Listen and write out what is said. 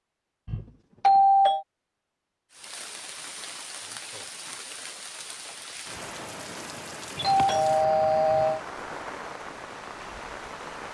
(no speech)